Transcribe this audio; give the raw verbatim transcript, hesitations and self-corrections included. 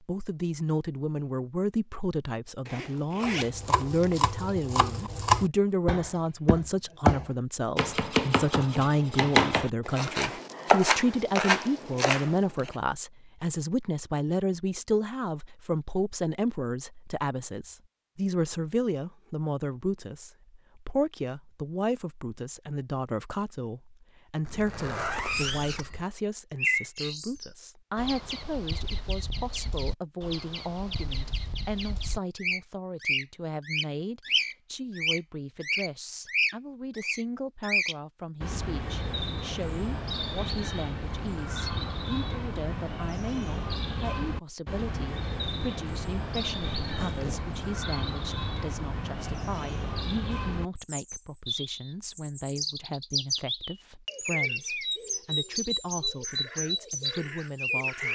Both of these noted women were worthy prototypes of that long list of learned Italian women who during the Renaissance won such honor for themselves and such undying glory for their country. She was treated as an equal by the men of her class, as is witnessed by letters we still have from popes and emperors to abbesses. These were Servilia, the mother of Brutus, Porcia, the wife of Brutus and the daughter of Cato, and Tertula, the wife of Cassius and sister of Brutus. I had supposed it was possible avoiding argument and not citing authority to have made to you a brief address. I will read a single paragraph from his speech, showing what his language is, in order that I may not, by impossibility, produce an impression upon others which his language does not justify. You would not make propositions when they would have been effective. Friends, and attribute also to the great and good women of all time.